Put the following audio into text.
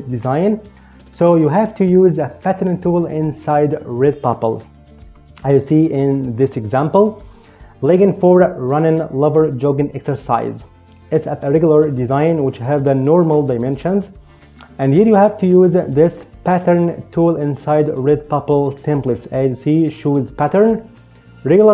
design. So you have to use a pattern tool inside Redbubble. As you see in this example, legging for running lover jogging exercise. It's a regular design which have the normal dimensions, and here you have to use this pattern tool inside Redbubble templates. As you see, shoes pattern, regular